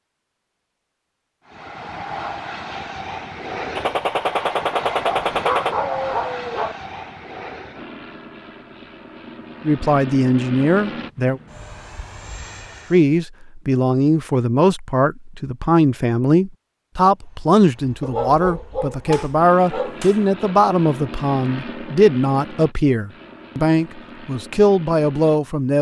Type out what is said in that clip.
Replied the engineer. There were trees belonging for the most part to the pine family. Top plunged into the water, but the capybara, hidden at the bottom of the pond, did not appear. Bank was killed by a blow from Ned